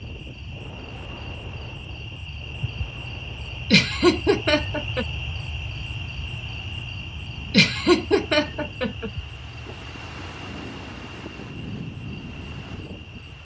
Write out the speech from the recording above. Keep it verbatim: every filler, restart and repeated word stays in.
(no speech)